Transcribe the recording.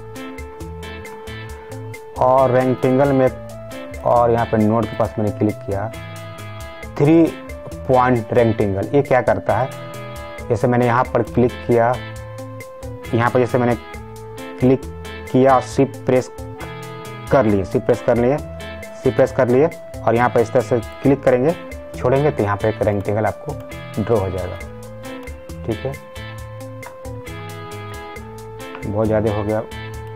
और रेक्टेंगल में, और यहाँ पे नोड के पास मैंने क्लिक किया, 3 पॉइंट रेक्टेंगल। ये क्या करता है, जैसे मैंने यहाँ पर क्लिक किया, यहाँ पर जैसे मैंने क्लिक किया, शिफ्ट प्रेस कर लिए और यहाँ पर इस तरह से क्लिक करेंगे, छोड़ेंगे तो यहाँ पे एक रेक्टेंगल आपको ड्रॉ हो जाएगा। ठीक है, बहुत ज़्यादा हो गया।